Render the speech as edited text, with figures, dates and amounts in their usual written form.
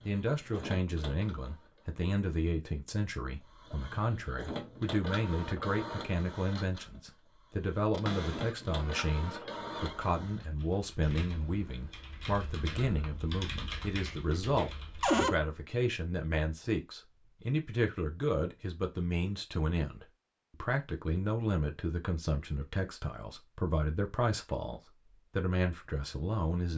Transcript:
The industrial changes in England at the end of the 18th century, on the contrary, were due mainly to great mechanical inventions. The development of the textile machines for cotton and wool spinning and weaving marked the beginning of the movement. It is the result of the gratification that man seeks. Any particular good is but the means to an end. Practically no limit to the consumption of textiles, provided their price falls. The demand for dress alone is